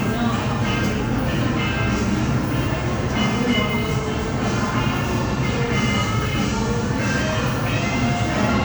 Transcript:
(no speech)